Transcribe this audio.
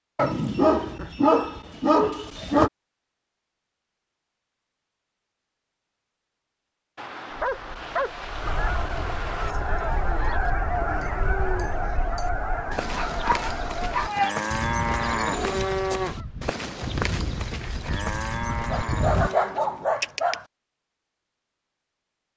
(no speech)